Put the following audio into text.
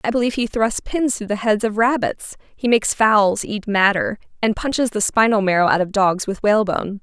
I believe he thrusts pins through the heads of rabbits. He makes fowls eat matter, and punches the spinal marrow out of dogs with whalebone.